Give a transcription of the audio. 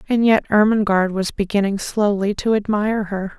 and yet Ermengarde was beginning slowly to admire her.